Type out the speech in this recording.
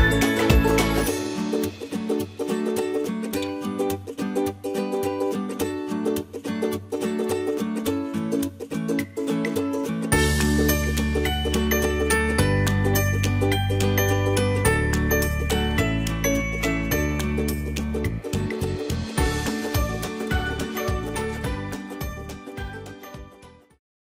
(no speech)